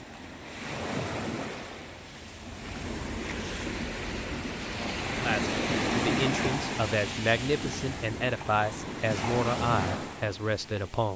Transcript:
Classic. The entrance of as magnificent an edifice as mortal eye has rested upon.